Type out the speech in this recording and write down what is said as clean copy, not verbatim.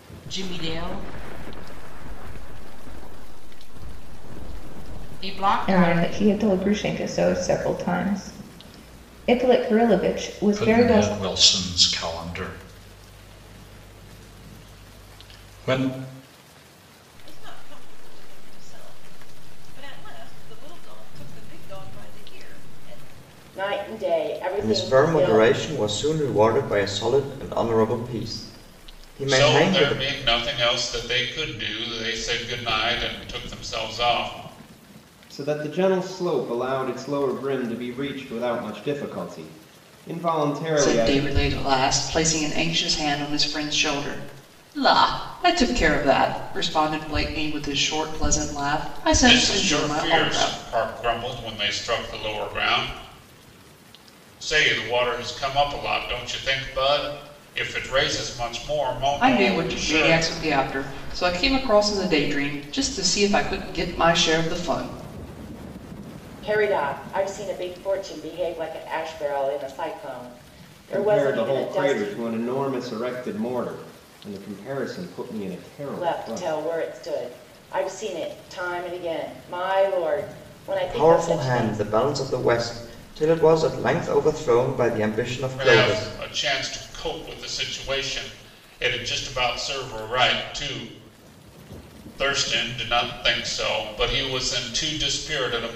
Jimmy Dale. A block and learned that he had told Grushenka so several times. Ippolit Kirillovich was very well... Wilson's calendar. When... Night and day, everything. His firm moderation was soon rewarded by a solid and honorable peace. He maintained so, there being nothing else that they could do, they said goodnight and took themselves off. So that the gentle slope allowed its lower brim to be reached without much difficulty. Involuntarily, said Déroulède at last, placing an anxious hand on his friend's shoulder. La, I took care of that, responded Blakeney with his short, pleasant laugh. I sent it to enjoy my autograph. Park grumbled when they struck the lower ground. Say, the water has come up a lot, don't you think, Bud? If it raises much more, I knew what maniacs would be after, so I came across in the daydream just to see if I couldn't get my share of the fun. Carried off. I've seen a big fortune behave like an ash barrel in a cyclone. There wasn't even a whole crater to an enormous erected mortar, and the comparison put me in a terrible left to tell where it stood. I've seen it time and again. My Lord, when I think powerful hand, the balance of the West, till it was at length overthrown by the ambition of Clovis. A chance to cope with the situation. It'd just about serve her right, too. Thurston did not think so, but he was in too dispirited a